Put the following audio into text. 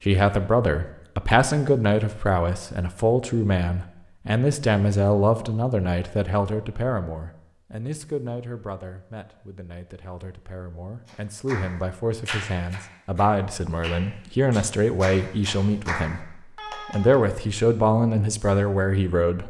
She hath a brother, a passing good knight of prowess, and a full true man. And this damosel loved another knight that held her to paramour. And this good knight her brother met with the knight that held her to paramour, and slew him by force of his hands. Abide, said Merlin, here in a straight way ye shall meet with him. And therewith he showed Balin and his brother where he rode.